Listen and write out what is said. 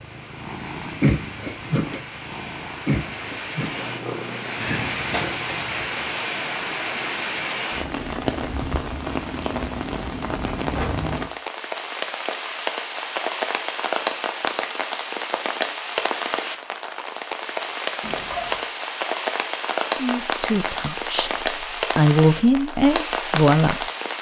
To touch. I walk in and voila!